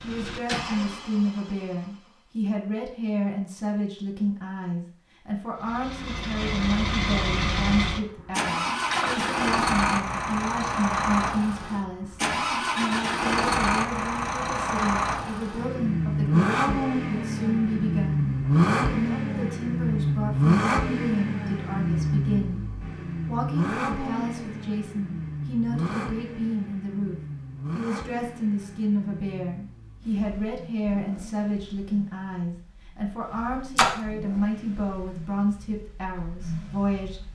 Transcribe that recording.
He was dressed in the skin of a bear. He had red hair and savage-looking eyes, and for arms he carried a monkey belly and one-toothed arrow. His person emerged from the king's palace, and the building of the great hall would soon be begun. And under the timbers brought from Nibelheim did Argus begin. Walking through the palace with Jason, he noted a great beam in the roof. He was dressed in the skin of a bear. He had red hair and savage-looking eyes, and for arms he carried a mighty bow with bronze-tipped arrows. Voyage